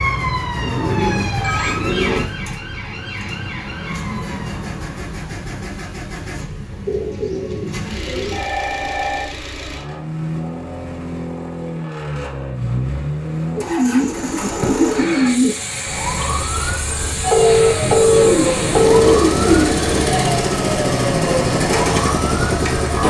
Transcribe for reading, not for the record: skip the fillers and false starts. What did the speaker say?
(no speech)